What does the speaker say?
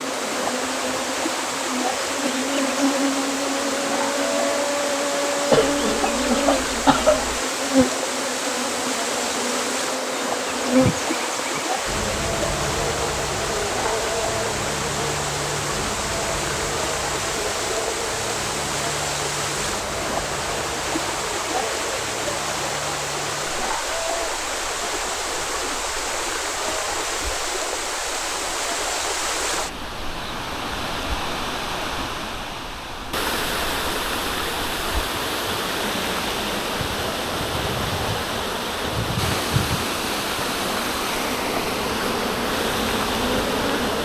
(no speech)